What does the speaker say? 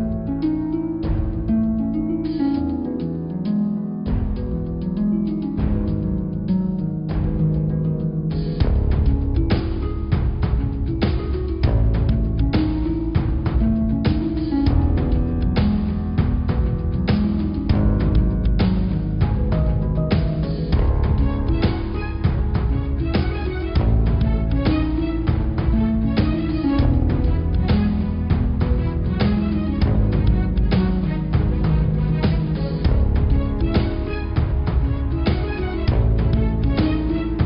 (no speech)